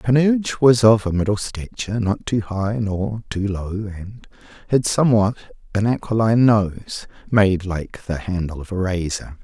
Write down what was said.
Panurge was of a middle stature, not too high nor too low, and had somewhat an aquiline nose, made like the handle of a razor.